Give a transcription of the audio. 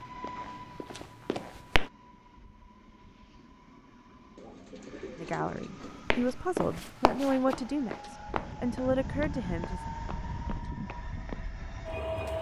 The gallery. He was puzzled, not knowing what to do next, until it occurred to him to